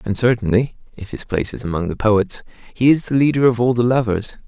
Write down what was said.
And certainly, if his place is among the poets, he is the leader of all the lovers,